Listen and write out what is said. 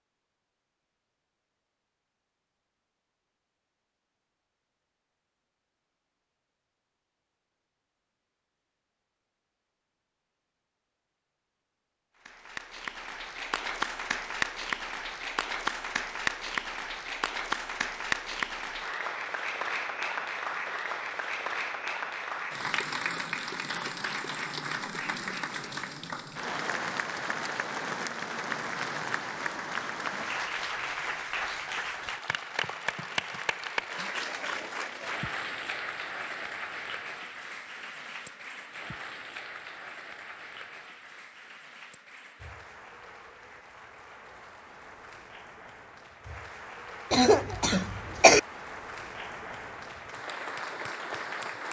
(no speech)